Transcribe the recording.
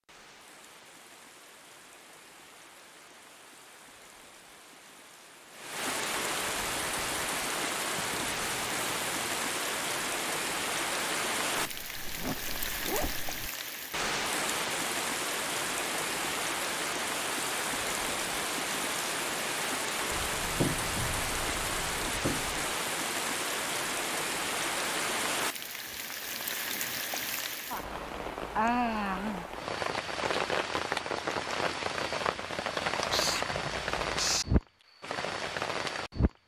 (no speech)